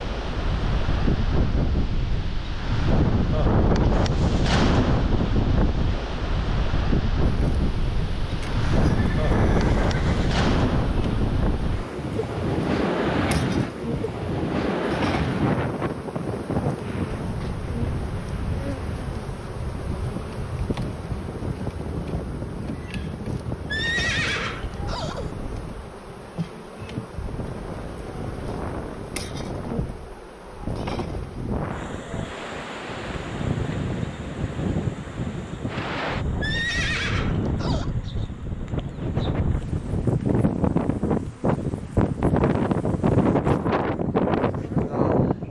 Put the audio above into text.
(no speech)